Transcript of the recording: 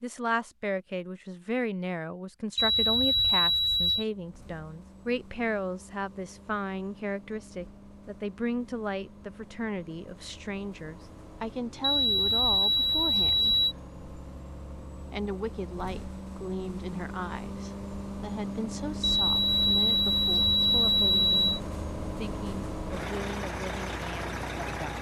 This last barricade, which was very narrow, was constructed only of casks and paving stones. Great perils have this fine characteristic, that they bring to light the fraternity of strangers. I can tell you it all beforehand. And a wicked light gleamed in her eyes that had been so soft a minute before, full of believing, thinking, of doing, of living, and of dying.